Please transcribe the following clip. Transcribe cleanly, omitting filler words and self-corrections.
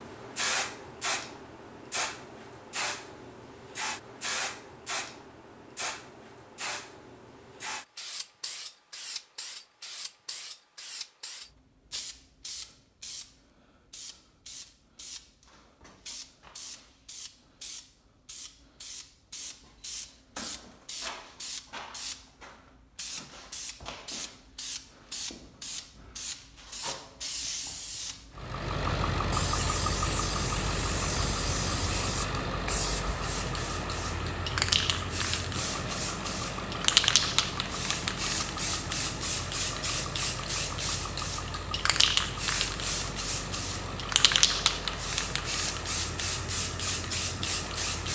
(no speech)